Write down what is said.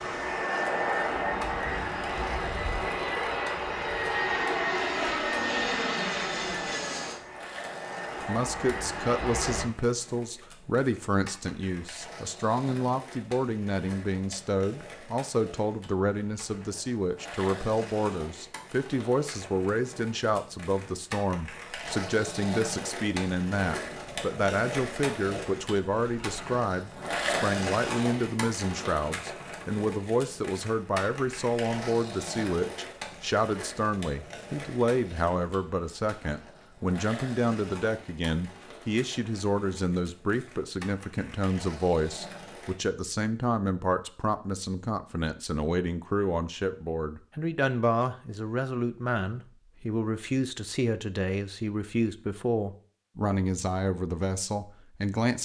Muskets, cutlasses, and pistols ready for instant use. A strong and lofty boarding netting being stowed also told of the readiness of the Sea Witch to repel boarders. 50 voices were raised in shouts above the storm, suggesting this expedient and that, but that agile figure, which we have already described, sprang lightly into the mizzen shrouds, and with a voice that was heard by every soul on board the Sea Witch, shouted sternly. He delayed, however, but a second. When jumping down to the deck again, he issued his orders in those brief but significant tones of voice, which at the same time imparts promptness and confidence in a waiting crew on shipboard. Henry Dunbar is a resolute man. He will refuse to see her today as he refused before. Running his eye over the vessel, and glancing